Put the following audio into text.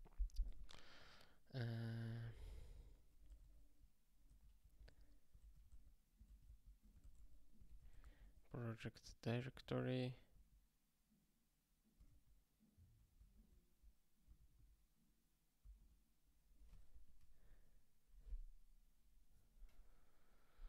project directory,